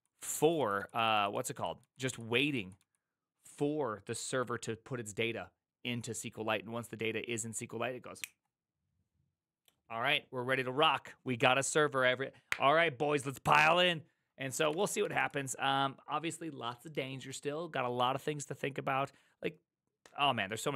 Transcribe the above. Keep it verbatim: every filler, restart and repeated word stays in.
for, uh, what's it called? Just waiting for the server to put its data into SQLite. And once the data is in SQLite, it goes, all right, we're ready to rock. We got a server. Every All right, boys, let's pile in. And so we'll see what happens. Um, obviously, lots of danger still. Got a lot of things to think about. Like, oh, man, there's so many.